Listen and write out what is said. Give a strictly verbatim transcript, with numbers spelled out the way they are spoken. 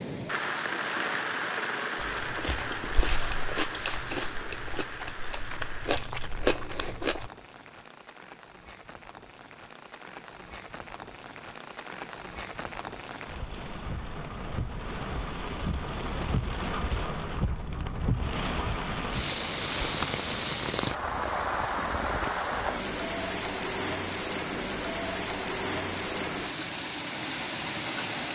(no speech)